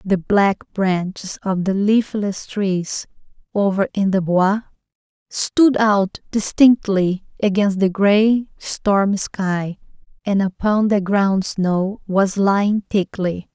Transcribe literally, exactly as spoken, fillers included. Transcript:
the black branches of the leafless trees over in the Bois stood out distinctly against the grey, stormy sky, and upon the ground snow was lying thickly.